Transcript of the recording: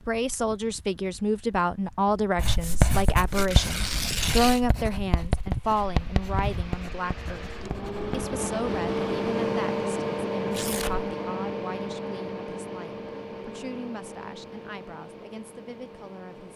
Gray soldiers' figures moved about in all directions like apparitions, throwing up their hands and falling and writhing on the black earth. His face was so red that even at that distance, Emerson caught the odd whitish gleam of his light, protruding mustache and eyebrows against the vivid color of his